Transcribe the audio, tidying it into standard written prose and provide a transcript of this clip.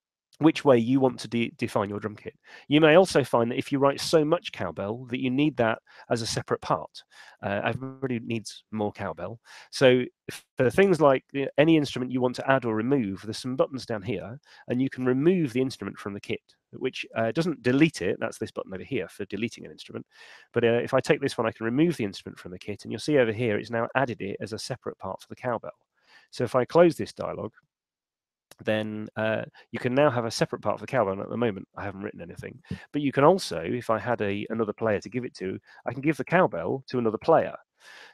which way you want to define your drum kit. You may also find that if you write so much cowbell that you need that as a separate part. Everybody needs more cowbell. So for things like any instrument you want to add or remove, there's some buttons down here, and you can remove the instrument from the kit, which doesn't delete it. That's this button over here for deleting an instrument. But if I take this one, I can remove the instrument from the kit, and you'll see over here it's now added it as a separate part for the cowbell. So if I close this dialog, then you can now have a separate part for the cowbell. And at the moment, I haven't written anything. But you can also, if I had another player to give it to, I can give the cowbell to another player.